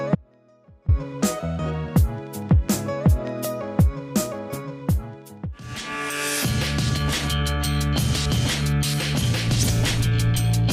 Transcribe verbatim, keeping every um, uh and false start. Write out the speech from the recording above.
(no speech)